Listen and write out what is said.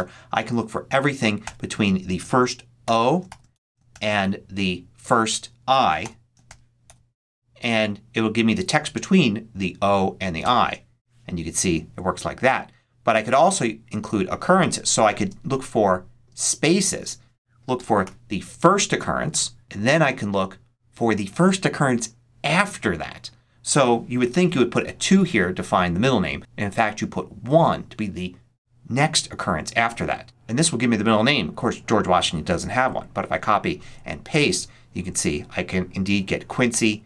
I can look for everything between the first O and the first I, and it will give me the text between the O and the I. And you can see it works like that. But I could also include occurrences. So I could look for spaces, look for the first occurrence, and then I can look for the first occurrence after that. So you would think you would put a 2 here to find the middle name. And in fact you put 1 to be the next occurrence after that. And this will give me the middle name. Of course George Washington doesn't have one. But if I copy and paste you can see I can indeed get Quincy